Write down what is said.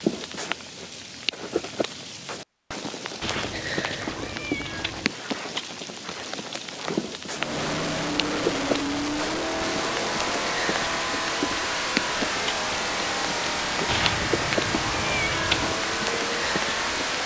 (no speech)